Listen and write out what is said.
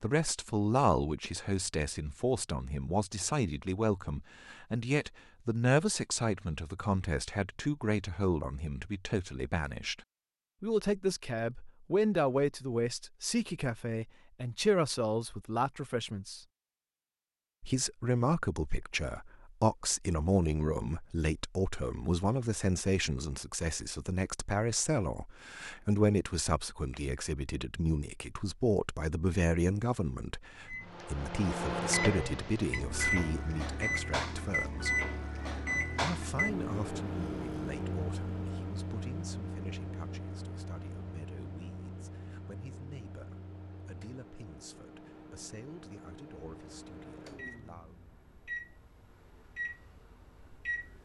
The restful lull which his hostess enforced on him was decidedly welcome, and yet the nervous excitement of the contest had too great a hold on him to be totally banished. "We will take this cab, wend our way to the west, seek a cafe, and cheer ourselves with light refreshments." His remarkable picture, Ox in a Morning Room, Late Autumn, was one of the sensations and successes of the next Paris Salon, and when it was subsequently exhibited at Munich, it was bought by the Bavarian government, in the teeth of the spirited bidding of 3 meat extract firms. On a fine afternoon in late autumn, he was putting some finishing touches to a study of meadow weeds, when his neighbour, Adela Pingsford, assailed the outer door of his studio with loud